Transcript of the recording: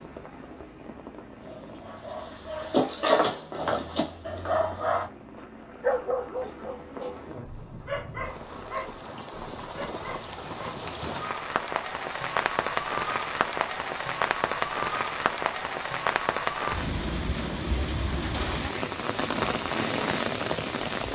(no speech)